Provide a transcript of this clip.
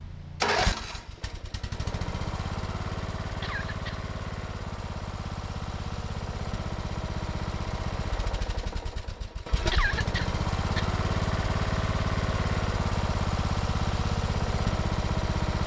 (no speech)